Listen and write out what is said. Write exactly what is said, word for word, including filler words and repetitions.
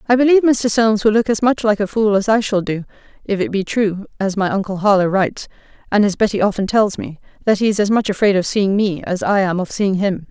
I believe Mister Solmes will look as much like a fool as I shall do, if it be true, as my uncle Harlowe writes, and as Betty often tells me, that he is as much afraid of seeing me as I am of seeing him.